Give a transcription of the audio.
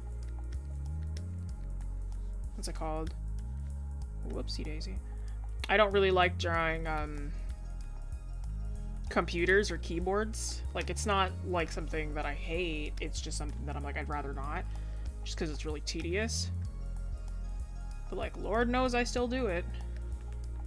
what's it called? Whoopsie daisy. I don't really like drawing computers or keyboards. Like, it's not like something that I hate, it's just something that I'm like, I'd rather not, just because it's really tedious. But like, Lord knows I still do it.